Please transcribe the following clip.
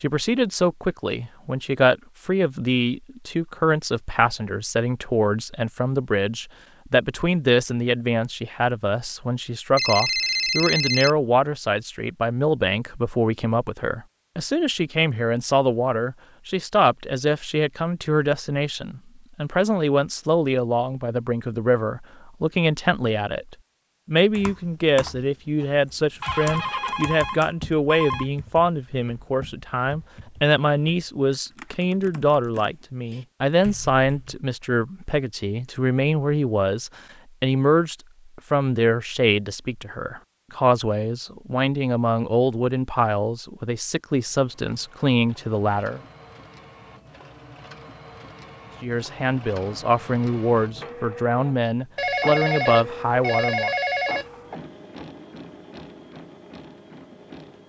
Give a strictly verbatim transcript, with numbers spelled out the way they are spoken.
She proceeded so quickly when she got free of the two currents of passengers setting towards and from the bridge that between this and the advance she had of us when she struck off, we were in the narrow waterside street by Millbank before we came up with her. As soon as she came here and saw the water, she stopped as if she had come to her destination, and presently went slowly along by the brink of the river, looking intently at it. Maybe you can guess that if you'd had such a friend, you'd have gotten to a way of being fond of him in course of time, and that my niece was kinder daughter-like to me. I then signed to Mister Peggotty to remain where he was, and emerged from their shade to speak to her. Causeways, winding among old wooden piles, with a sickly substance clinging to the latter. Year's handbills offering rewards for drowned men, fluttering above high water mark.